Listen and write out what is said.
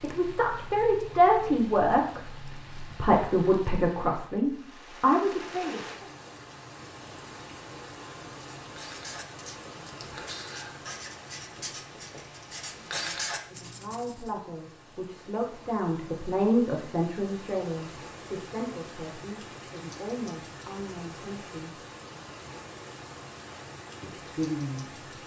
"It was such very dirty work," piped the Woodpecker crossly, "I was afraid of it." A high plateau which sloped down to the plains of Central Australia. This central portion is an almost unknown quantity. It's brilliant.